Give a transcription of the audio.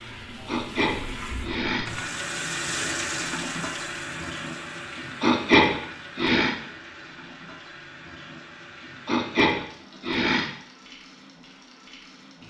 (no speech)